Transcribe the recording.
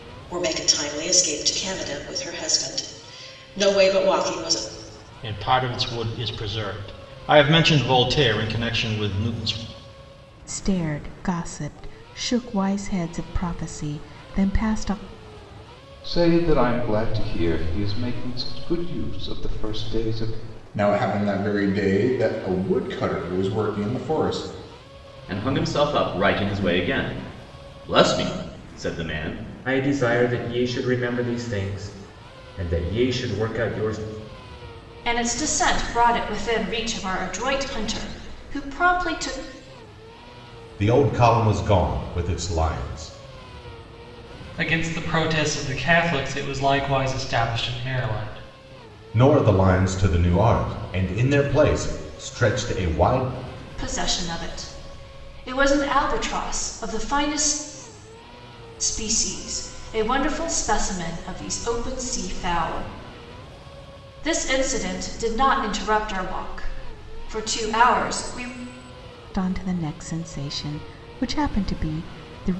or make a timely escape to Canada with her husband. No way but walking was and part of its wood is preserved. I have mentioned Voltaire in connection with Newton's stared, gossiped, shook wise heads of prophecy, then passed on. Say that I am glad to hear he is making such good use of the first days of... Now it happened that very day that a woodcutter was working in the forest, and hung himself up right in his way again. Bless me, said the man, I desire that ye should remember these things, and that ye should work out yours. And its descent brought it within reach of our adroit hunter, who promptly took... The old column was gone with its lions. Against the protests of the Catholics, it was likewise established in Maryland. Nor the lions to the new art, and in their place stretched a wide possession of it. It was an albatross of the finest species, a wonderful specimen of these open sea fowl. This incident did not interrupt our walk. For 2 hours we on to the next sensation, which happened to be the